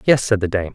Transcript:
"Yes," said the dame.